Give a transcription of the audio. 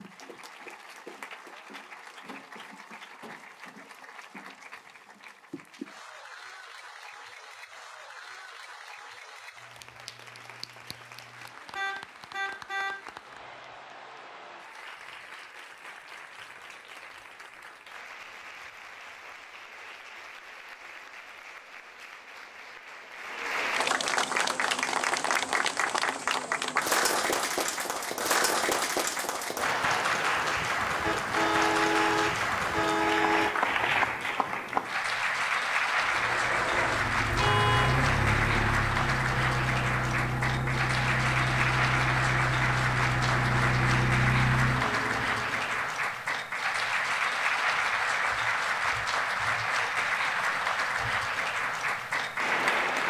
(no speech)